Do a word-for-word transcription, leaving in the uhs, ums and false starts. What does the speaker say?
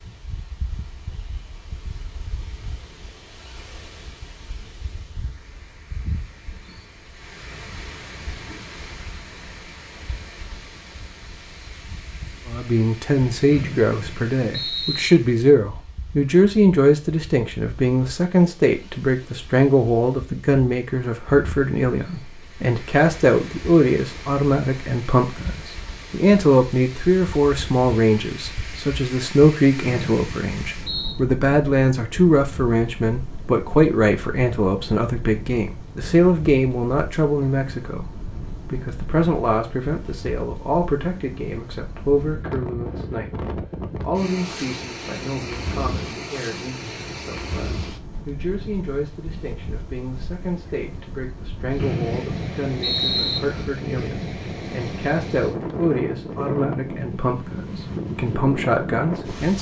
being ten sage grouse per day, which should be zero. New Jersey enjoys the distinction of being the second state to break the stranglehold of the gun makers of Hartford and Ilion, and cast out the odious automatic and pump guns. The antelope need three or four small ranges, such as the Snow Creek Antelope Range, where the badlands are too rough for ranchmen, but quite right for antelopes and other big game. The sale of game will not trouble New Mexico, because the present laws prevent the sale of all protected game except plover, curlew, and snipe. All of these species by no means common in the arid regions of the Southwest. New Jersey enjoys the distinction of being the second state to break the stranglehold of the gun makers of Hartford and Ilion, and cast out the odious automatic and pump guns. We can pump shotguns and